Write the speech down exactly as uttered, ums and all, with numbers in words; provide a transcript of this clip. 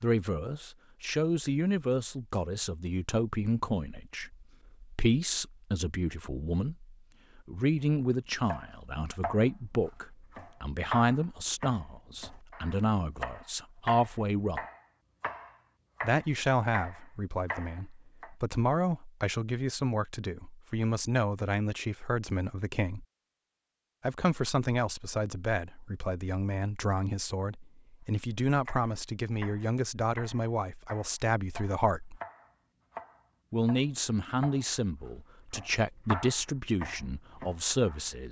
The reverse shows the universal goddess of the utopian coinage, peace as a beautiful woman, reading with a child out of a great book, and behind them are stars and an hourglass halfway run. "That you shall have," replied the man, "but tomorrow I shall give you some work to do, for you must know that I am the chief herdsman of the king." "I've come for something else besides a bed," replied the young man, drawing his sword, "and if you do not promise to give me your youngest daughter as my wife, I will stab you through the heart." "We'll need some handy symbol to check the distribution of services